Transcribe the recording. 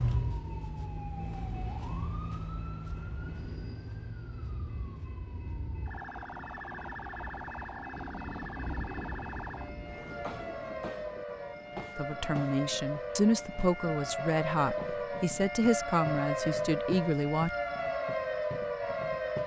Determination. As soon as the poker was red hot, he said to his comrades who stood eagerly watching,